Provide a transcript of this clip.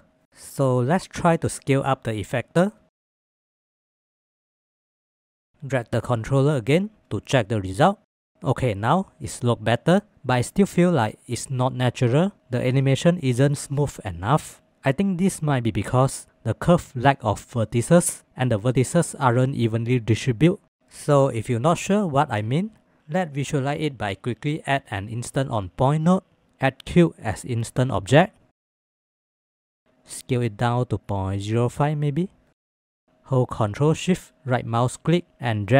So let's try to scale up the effector. Drag the controller again to check the result. Okay, now it looks better, but I still feel like it's not natural. The animation isn't smooth enough. I think this might be because the curve lack of vertices and the vertices aren't evenly distributed. So if you're not sure what I mean, let's visualize it by quickly add an instant on point node, add cube as instant object, scale it down to 0.05 maybe. Hold Ctrl Shift, right mouse click and drag